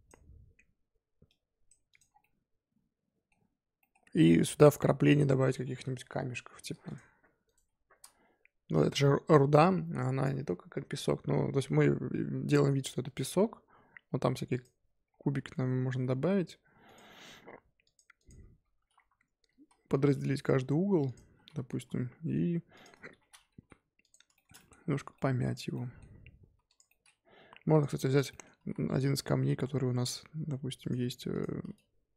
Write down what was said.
И сюда вкрапление добавить каких-нибудь камешков, типа. Ну, это же руда, она не только как песок, но то есть мы делаем вид, что это песок, но там всякие кубики нам можно добавить. Подразделить каждый угол, допустим, и немножко помять его. Можно, кстати, взять один из камней, который у нас, допустим, есть